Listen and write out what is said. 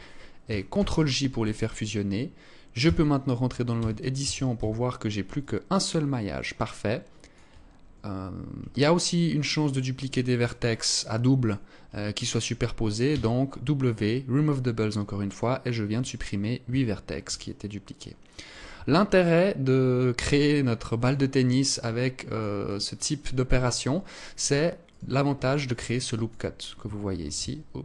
et CTRL-J pour les faire fusionner. Je peux maintenant rentrer dans le mode édition pour voir que j'ai plus qu'un seul maillage. Parfait. Il y a aussi une chance de dupliquer des vertex à double qui soient superposés. Donc W, Remove Doubles encore une fois, et je viens de supprimer 8 vertex qui étaient dupliqués. L'intérêt de créer notre balle de tennis avec ce type d'opération, c'est l'avantage de créer ce loop cut que vous voyez ici.